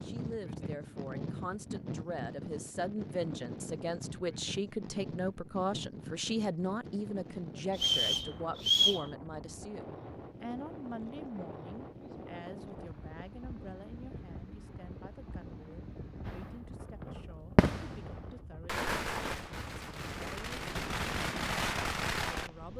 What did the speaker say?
She lived, therefore, in constant dread of his sudden vengeance, against which she could take no precaution, for she had not even a conjecture as to what form it might assume. And on Monday morning, as with your bag and umbrella in your hand, you stand by the gunwale, waiting to step ashore, you begin to thoroughly